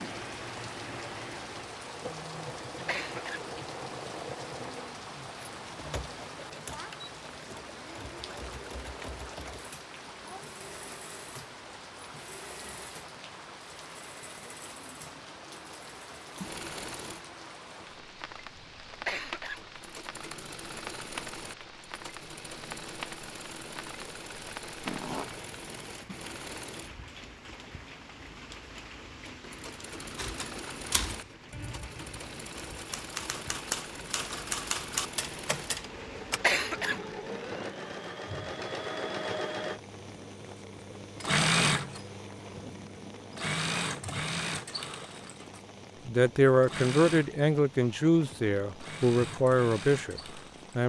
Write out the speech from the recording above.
That there are converted Anglican Jews there who require a bishop.